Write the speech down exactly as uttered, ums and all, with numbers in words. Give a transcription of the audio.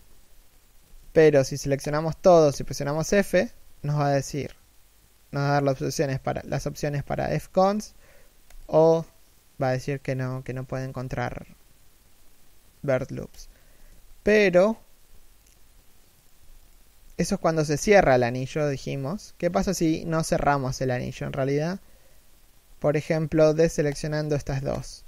Pero si seleccionamos todos y presionamos F, nos va a decir, nos va a dar las opciones para, las opciones para fcons, o va a decir que no, que no puede encontrar bird loops. Pero eso es cuando se cierra el anillo, dijimos. ¿Qué pasa si no cerramos el anillo? En realidad, por ejemplo, deseleccionando estas dos.